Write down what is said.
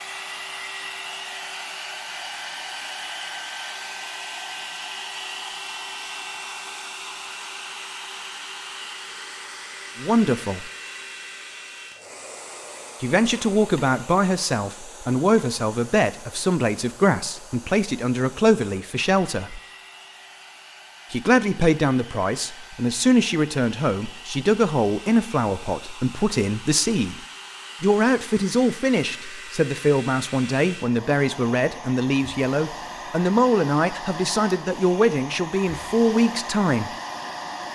Wonderful! She ventured to walk about by herself and wove herself a bed of some blades of grass and placed it under a clover leaf for shelter. She gladly paid down the price, and as soon as she returned home, she dug a hole in a flower pot and put in the seed. "Your outfit is all finished," said the field mouse one day when the berries were red and the leaves yellow, "and the mole and I have decided that your wedding shall be in 4 weeks' time."